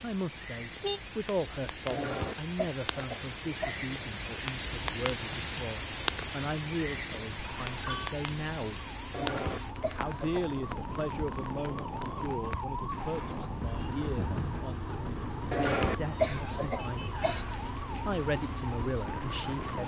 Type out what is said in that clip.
I must say, with all her faults, I never found her disobedient or untrustworthy before, and I'm real sorry to find her so now. How dearly is the pleasure of a moment procured when it is purchased by years of unhappiness! Death cannot divide us. I read it to Marilla, and she said